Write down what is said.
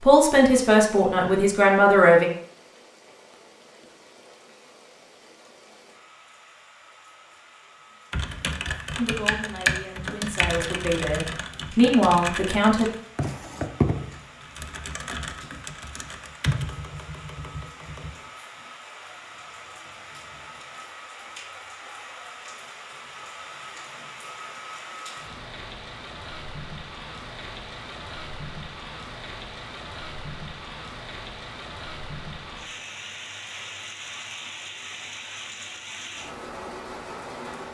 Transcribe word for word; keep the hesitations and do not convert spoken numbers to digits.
Paul spent his first fortnight with his grandmother Irving. The Golden Lady and twin sails would be there. Meanwhile, the Count had...